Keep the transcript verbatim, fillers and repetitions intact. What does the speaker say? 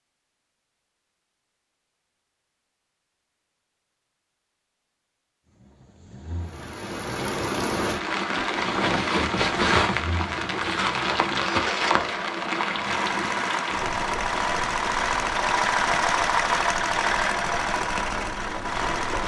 (no speech)